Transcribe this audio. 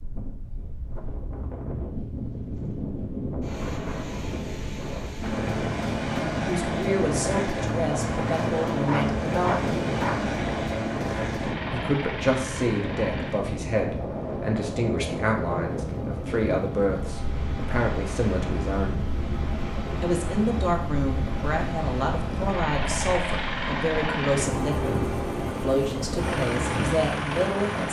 whose career was so picturesque the governor remained forgotten. He could but just see the deck above his head and distinguish the outlines of 3 other berths, apparently similar to his own. It was in the dark room where I had a lot of chloride of sulfur, a very corrosive liquid. Explosions took place exactly literally at